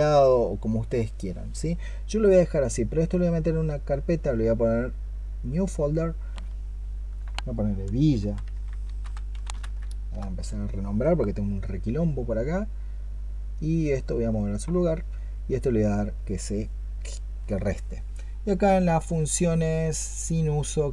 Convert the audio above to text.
o como ustedes quieran, ¿sí? Yo lo voy a dejar así, pero esto lo voy a meter en una carpeta, le voy a poner New Folder, voy a ponerle Villa, voy a empezar a renombrar porque tengo un requilombo por acá, y esto voy a mover a su lugar, y esto le voy a dar que reste. Y acá en las funciones sin uso